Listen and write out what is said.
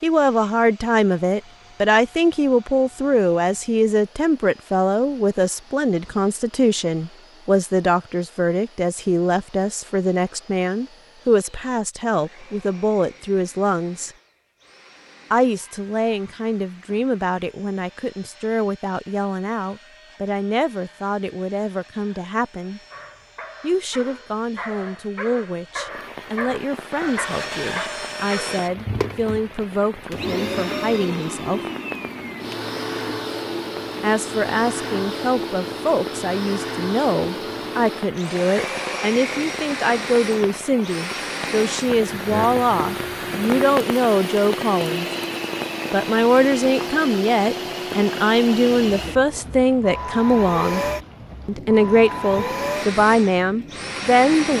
He will have a hard time of it, but I think he will pull through, as he is a temperate fellow with a splendid constitution," was the doctor's verdict as he left us for the next man, who was past help with a bullet through his lungs. I used to lay and kind of dream about it when I couldn't stir without yelling out, but I never thought it would ever come to happen. "You should have gone home to Woolwich and let your friends help you," I said, feeling provoked with him for hiding himself. As for asking help of folks I used to know, I couldn't do it, and if you think I'd go to Lucindy, though she is wall off, you don't know Joe Collins. But my orders ain't come yet, and I'm doing the first thing that come along. And a grateful "Goodbye, ma'am," then the